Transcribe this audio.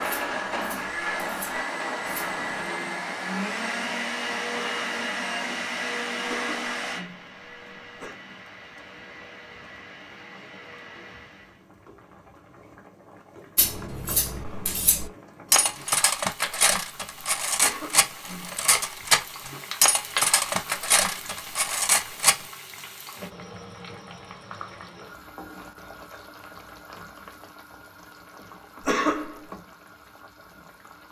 (no speech)